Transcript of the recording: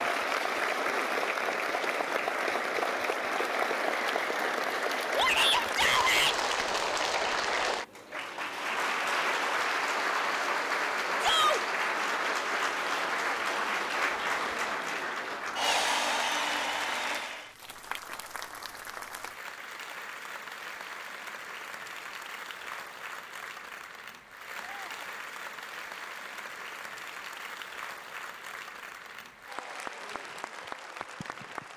(no speech)